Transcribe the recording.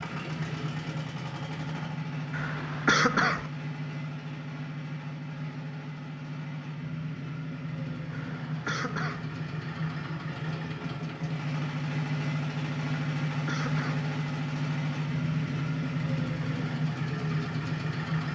(no speech)